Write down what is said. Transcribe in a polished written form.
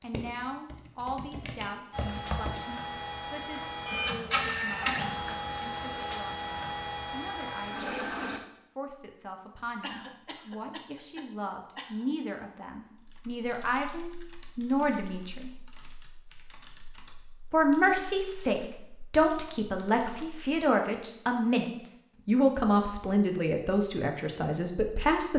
And now all these doubts and reflections put to his mind and another idea forced itself upon him. What if she loved neither of them, neither Ivan nor Dmitri? For mercy's sake, don't keep Alexei Fyodorovitch a minute. You will come off splendidly at those 2 exercises, but pass the